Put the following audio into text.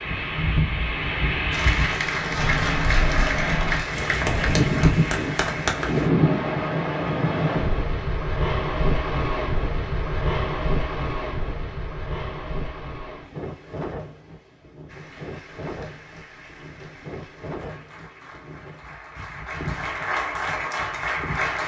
(no speech)